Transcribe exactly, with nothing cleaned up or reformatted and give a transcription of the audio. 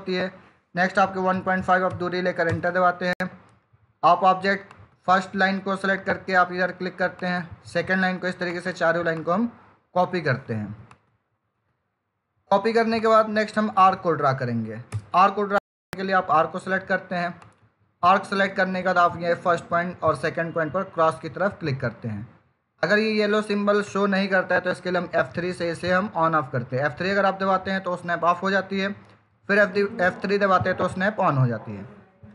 होती है। नेक्स्ट आपके वन पॉइंट फाइव आप दूरी लेकर एंटर दबाते हैं। आप ऑब्जेक्ट फर्स्ट लाइन को सेलेक्ट करके आप इधर क्लिक करते हैं, सेकेंड लाइन को इस तरीके से चारों लाइन को हम कॉपी करते हैं। कॉपी करने के बाद नेक्स्ट हम आर्क को ड्रा करेंगे। आर्क को ड्रा करने के लिए आप आर्क को सेलेक्ट करते हैं। आर्क सेलेक्ट करने के बाद आप ये फर्स्ट पॉइंट और सेकंड पॉइंट पर क्रॉस की तरफ क्लिक करते हैं। अगर ये येलो सिंबल शो नहीं करता है तो इसके लिए हम एफ थ्री से इसे हम ऑन ऑफ करते हैं। एफ थ्री अगर आप दबाते हैं तो स्नैप ऑफ हो जाती है, फिर एफ थ्री दबाते हैं तो स्नैप ऑन हो जाती है।